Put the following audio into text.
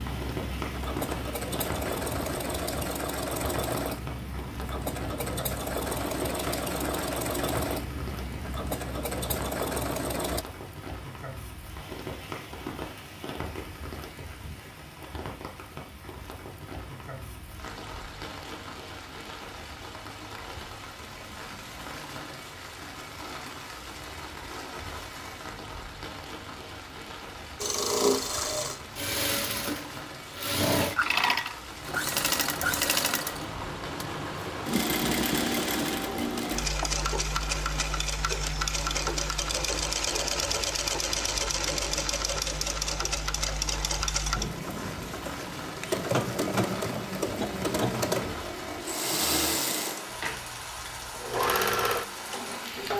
(no speech)